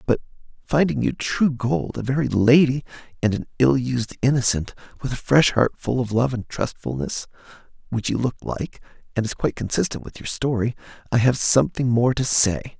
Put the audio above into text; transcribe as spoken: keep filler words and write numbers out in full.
but finding you true gold, a very lady, and an ill-used innocent, with a fresh heart full of love and trustfulness, which you look like, and is quite consistent with your story, I have something more to say.